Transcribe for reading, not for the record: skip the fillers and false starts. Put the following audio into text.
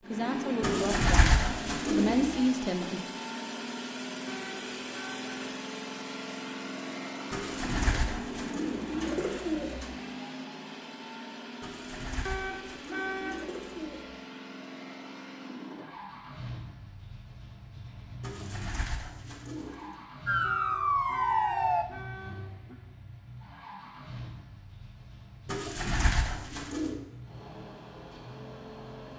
His answer was right. The men seized him and